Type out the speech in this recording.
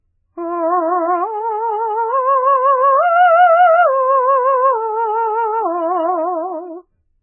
(no speech)